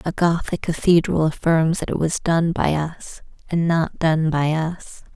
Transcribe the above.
A Gothic cathedral affirms that it was done by us, and not done by us.